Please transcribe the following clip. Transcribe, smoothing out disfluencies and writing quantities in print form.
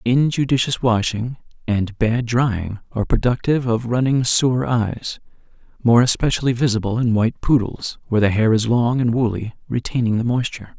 Injudicious washing and bad drying are productive of running sore eyes, more especially visible in white poodles, where the hair is long and woolly, retaining the moisture.